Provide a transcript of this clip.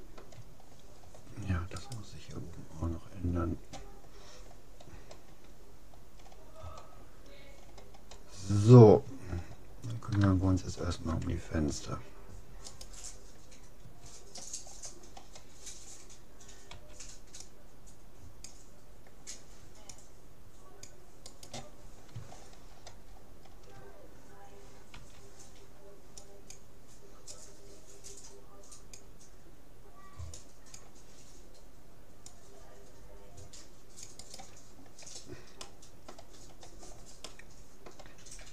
Ja, das muss ich hier oben auch noch ändern. So, dann kümmern wir uns jetzt erstmal um die Fenster.